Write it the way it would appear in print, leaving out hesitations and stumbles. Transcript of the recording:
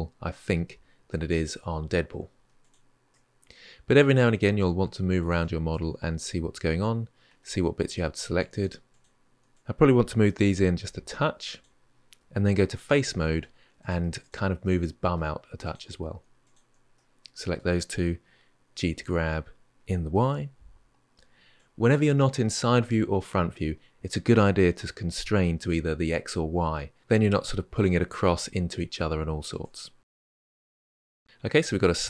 I think, than it is on Deadpool. But every now and again you'll want to move around your model and see what's going on, see what bits you have selected. I probably want to move these in just a touch, and then go to face mode and kind of move his bum out a touch as well. Select those two, G to grab in the Y. Whenever you're not in side view or front view, it's a good idea to constrain to either the X or Y. Then you're not sort of pulling it across into each other and all sorts. Okay, so we've got a